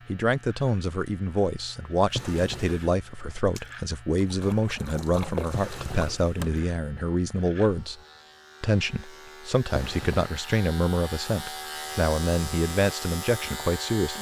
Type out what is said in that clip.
He drank the tones of her even voice and watched the agitated life of her throat as if waves of emotion had run from her heart to pass out into the air in her reasonable words. Tension. Sometimes he could not restrain a murmur of assent. Now and then he advanced an objection quite seriously.